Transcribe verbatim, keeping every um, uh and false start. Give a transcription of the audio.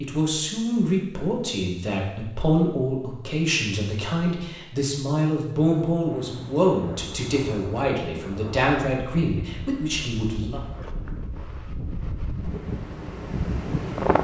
It was soon reported that upon all occasions of the kind the smile of Bonnebonne was wont to differ widely from the downright grin with which he would laugh.